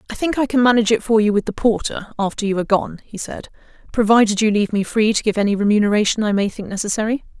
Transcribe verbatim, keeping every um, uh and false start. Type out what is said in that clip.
"I think I can manage it for you with the porter after you are gone," he said, "provided you leave me free to give any remuneration I may think necessary."